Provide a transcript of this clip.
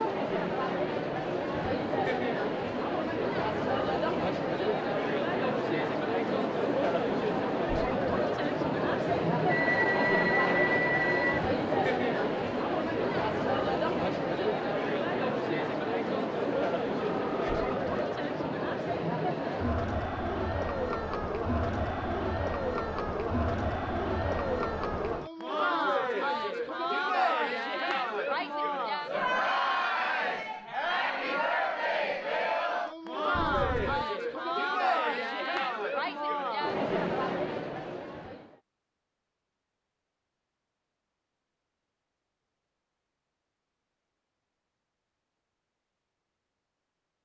(no speech)